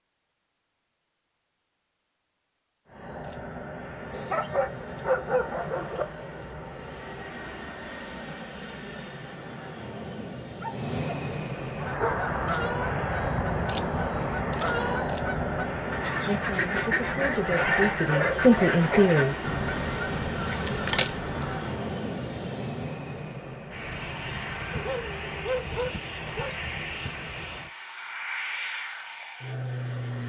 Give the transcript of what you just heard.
Insulin is supposed to get obesity simply in theory.